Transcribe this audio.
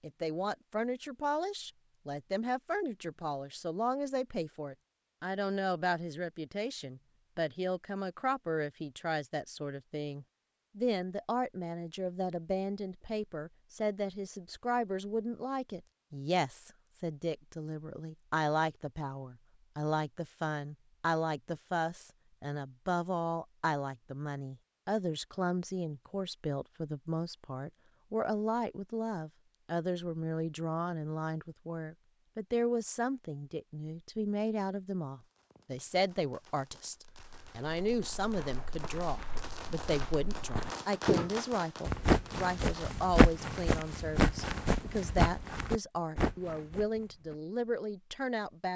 If they want furniture polish, let them have furniture polish, so long as they pay for it. I don't know about his reputation, but he'll come a cropper if he tries that sort of thing." Then the art manager of that abandoned paper said that his subscribers wouldn't like it. "Yes," said Dick deliberately, "I like the power. I like the fun. I like the fuss. And above all, I like the money." Others, clumsy and coarse-built for the most part, were alight with love. Others were merely drawn and lined with work. But there was something, Dick knew, to be made out of them all. They said they were artists, and I knew some of them could draw, but they wouldn't draw. I cleaned his rifle. Rifles are always clean on service, because that is art. You are willing to deliberately turn out bad